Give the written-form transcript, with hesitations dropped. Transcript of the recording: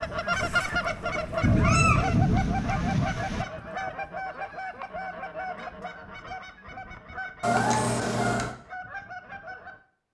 (no speech)